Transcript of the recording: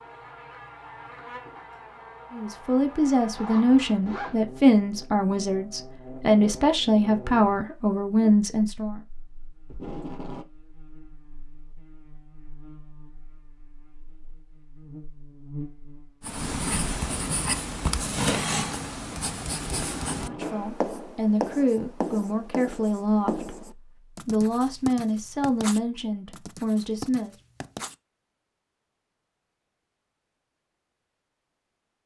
He is fully possessed with the notion that Finns are wizards, and especially have power over winds and storm. And the crew go more carefully aloft. The lost man is seldom mentioned or is dismissed.